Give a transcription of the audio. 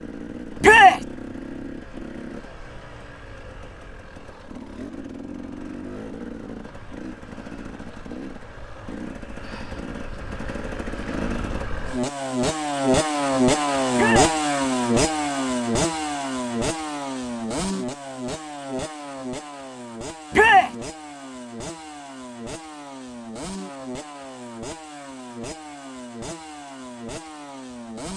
(no speech)